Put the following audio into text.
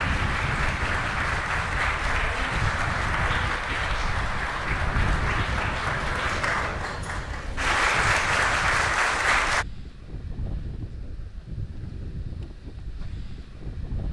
(no speech)